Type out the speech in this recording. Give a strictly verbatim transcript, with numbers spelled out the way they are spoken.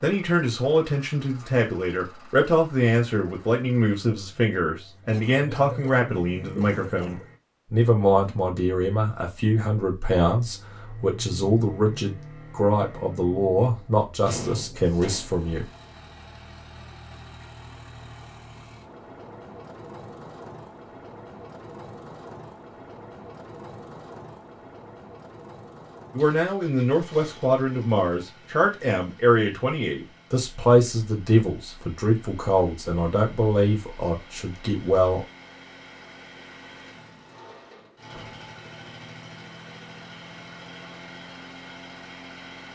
Then he turned his whole attention to the tabulator, ripped off the answer with lightning moves of his fingers, and began talking rapidly into the microphone. Never mind, my dear Emma, a few hundred pounds, which is all the rigid gripe of the law, not justice, can wrest from you. You are now in the northwest quadrant of Mars, Chart M, Area twenty-eight. This place is the devil's for dreadful colds, and I don't believe I should get well.